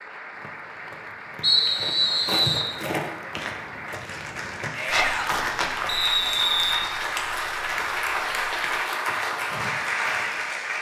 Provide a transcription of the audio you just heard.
(no speech)